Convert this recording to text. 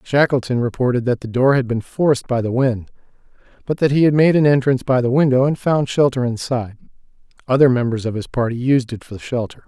Shackleton reported that the door had been forced by the wind, but that he had made an entrance by the window and found shelter inside. Other members of his party used it for shelter.